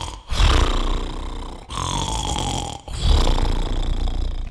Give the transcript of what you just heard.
(no speech)